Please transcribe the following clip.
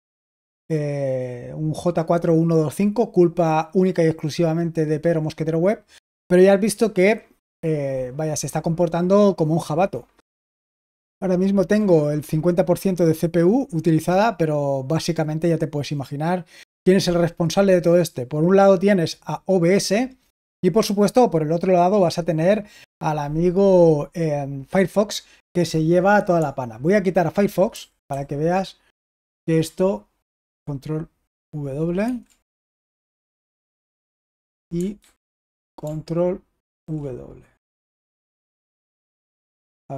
un J4125, culpa única y exclusivamente de Pedro Mosquetero Web, pero ya has visto que, vaya, se está comportando como un jabato. Ahora mismo tengo el 50% de CPU utilizada, pero básicamente ya te puedes imaginar quién es el responsable de todo este. Por un lado tienes a OBS y por supuesto por el otro lado vas a tener al amigo Firefox, que se lleva toda la pana. Voy a quitar a Firefox para que veas que esto, control W y control W. A